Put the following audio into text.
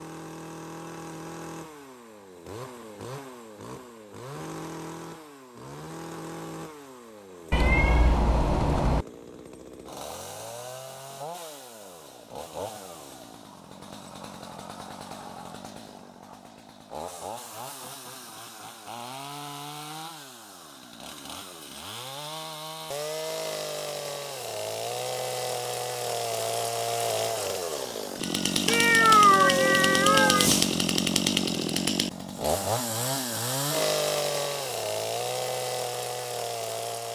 (no speech)